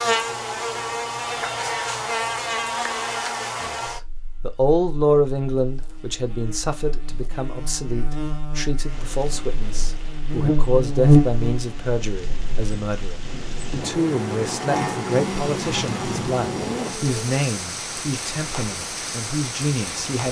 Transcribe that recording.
The old law of England, which had been suffered to become obsolete, treated the false witness, who had caused death by means of perjury, as a murderer. The tomb where slept the great politician of his blood, whose name, whose temperament, and whose genius he had